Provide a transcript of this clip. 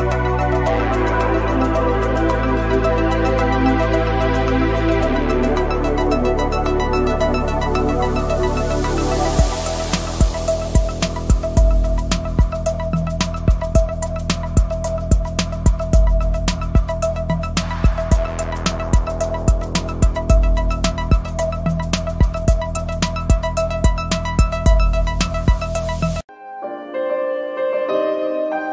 (no speech)